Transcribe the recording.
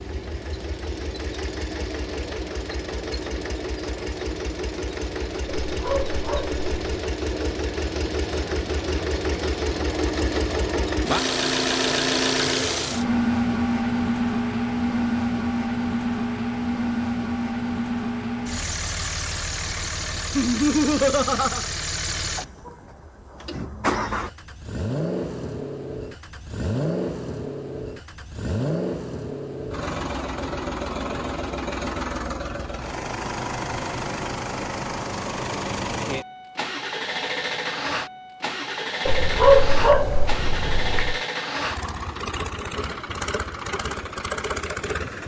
(no speech)